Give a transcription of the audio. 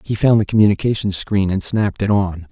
He found the communications screen and snapped it on.